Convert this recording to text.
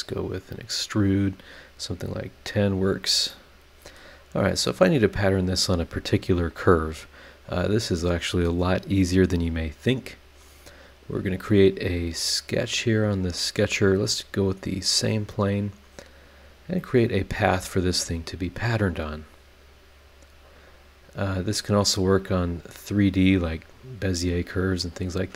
go with an extrude, something like 10 works. Alright, so if I need to pattern this on a particular curve, this is actually a lot easier than you may think. We're going to create a sketch here on the sketcher. Let's go with the same plane and create a path for this thing to be patterned on. This can also work on 3D like Bezier curves and things like